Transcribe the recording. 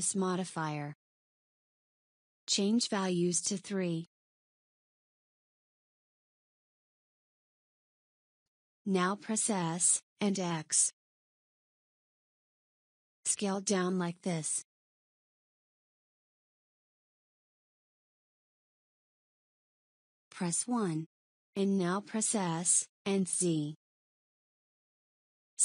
Modifier. Change values to 3. Now press S and X. Scale down like this. Press 1. And now press S and Z.